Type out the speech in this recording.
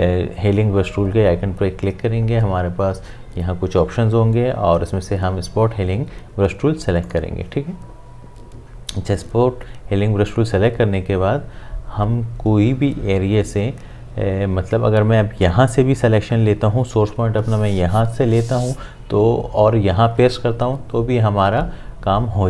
Hailing बस tool के icon पर क्लिक करेंगे, हमारे पास यहाँ कुछ ऑप्शंस होंगे और इसमें से हम spot hailing brush tool select करेंगे। ठीक है, अच्छा spot hailing brush tool select करने के बाद हम कोई भी एरिया से मतलब अगर मैं अब यहाँ से भी सिलेक्शन लेता हूँ, सोर्स पॉइंट अपना मैं यहाँ से लेता हूँ तो और यहाँ पेस्ट करता हूँ तो भी हमारा काम हो